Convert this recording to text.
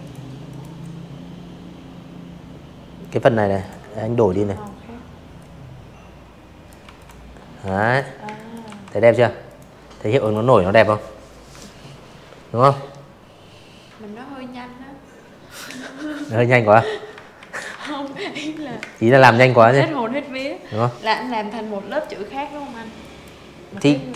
Cái phần này này, anh đổi đi này. Đấy. Thấy đẹp chưa? Thấy hiệu ứng nó nổi nó đẹp không? Đúng không? Mình nó hơi nhanh á. Hơi nhanh quá. Không, ý là làm nhanh quá chứ. Hết hồn hết vía. Đúng không? Là anh làm thành một lớp chữ khác đúng không anh? Thì